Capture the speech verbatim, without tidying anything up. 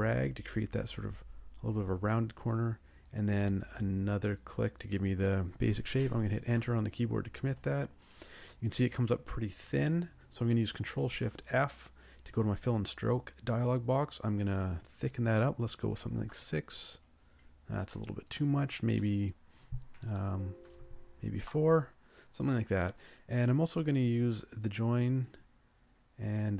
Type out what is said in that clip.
drag to create that sort of a little bit of a rounded corner, and then another click to give me the basic shape. I'm going to hit enter on the keyboard to commit that. You can see it comes up pretty thin, so I'm going to use Control Shift F to go to my fill and stroke dialog box. I'm going to thicken that up. Let's go with something like six. That's a little bit too much, maybe um, maybe four, something like that. And I'm also going to use the join and